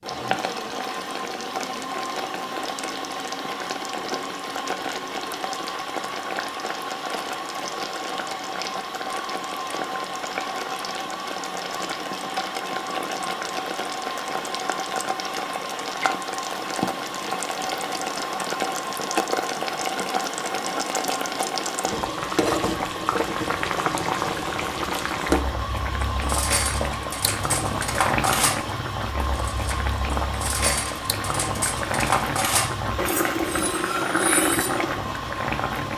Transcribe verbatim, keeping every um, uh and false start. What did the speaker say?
(no speech)